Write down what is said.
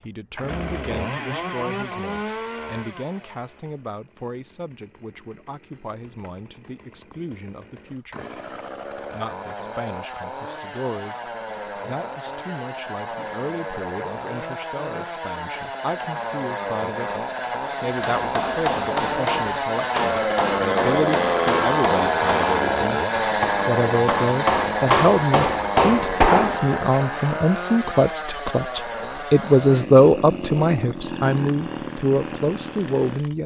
He determined again to destroy his notes, and began casting about for a subject which would occupy his mind to the exclusion of the future. Not the Spanish conquistadores. That was too much like the early period of interstellar expansion. I can see your side of it. Maybe that was the curse of the profession of collector. The ability to see everybody's side of everything. Whatever it was that held me seemed to pass me on from ensign clutch to clutch. It was as though up to my hips I moved through a closely woven